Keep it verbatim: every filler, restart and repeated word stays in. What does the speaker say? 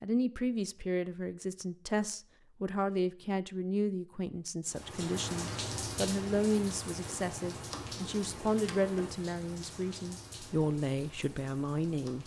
At any previous period of her existence, Tess would hardly have cared to renew the acquaintance in such conditions, but her loneliness was excessive, and she responded readily to Marian's greeting. Your lay should bear my name,